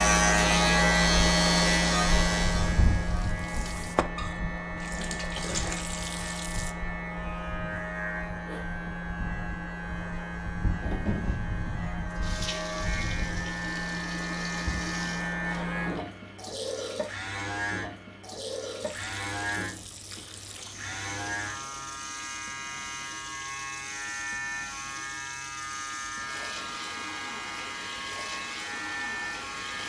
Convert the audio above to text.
(no speech)